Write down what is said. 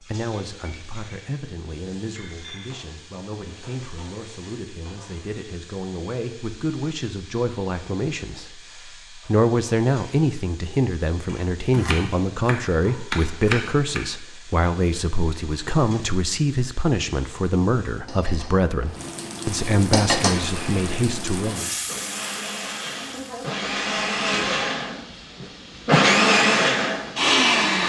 And now was Antipater evidently in a miserable condition, while nobody came to him nor saluted him as they did at his going away, with good wishes of joyful acclamations. Nor was there now anything to hinder them from entertaining him, on the contrary, with bitter curses, while they supposed he was come to receive his punishment for the murder of his brethren. His ambassadors made haste to Rome.